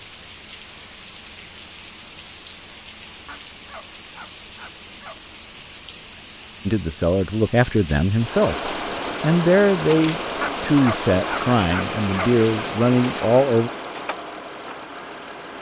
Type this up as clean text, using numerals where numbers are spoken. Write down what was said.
Did the seller to look after them himself, and there they two sat crying, and the deer running all over.